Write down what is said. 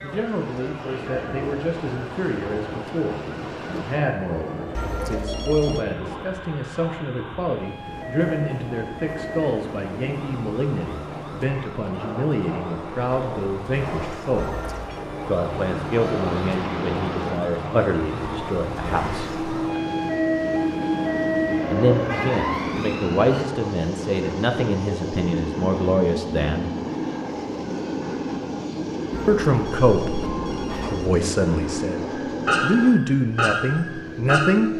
The general belief was that they were just as inferior as before, and had, moreover, been spoiled by a disgusting assumption of equality driven into their thick skulls by Yankee malignity, bent upon humiliating a proud though vanquished foe. God plants guilt among Yankee when he desires utterly to destroy a house. And then again, to make the wisest of men say that nothing in his opinion is more glorious than Bertram Cope, a voice suddenly said. Do you do nothing? Nothing?